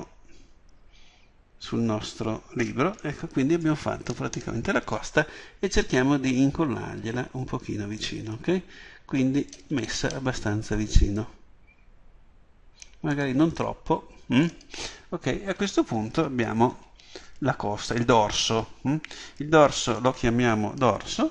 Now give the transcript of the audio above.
sul nostro libro. Ecco, quindi abbiamo fatto praticamente la costa e cerchiamo di incollargliela un pochino vicino, ok? Quindi messa abbastanza vicino, magari non troppo. Ok, a questo punto abbiamo la costa, il dorso. Il dorso lo chiamiamo dorso